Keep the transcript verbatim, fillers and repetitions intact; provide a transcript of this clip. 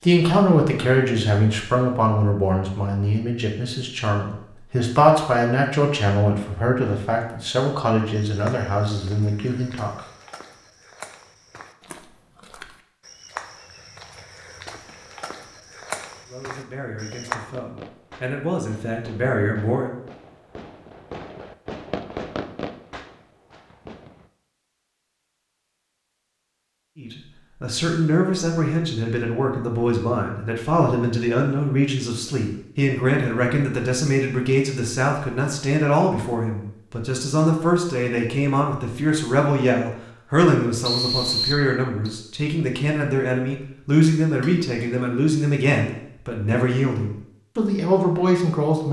The encounter with the carriages having sprung upon Winterbourne's mind the image of Missus Charming, his thoughts by a natural channel went from her to the fact that several cottages and other houses in the Kew Hintock rose a barrier against the foe, and it was in fact a barrier more A certain nervous apprehension had been at work in the boy's mind, and had followed him into the unknown regions of sleep. He and Grant had reckoned that the decimated brigades of the South could not stand at all before him. But just as on the first day they came on with the fierce rebel yell, hurling themselves upon superior numbers, taking the cannon of their enemy, losing them and retaking them and losing them again, but never yielding. For the elder boys and girls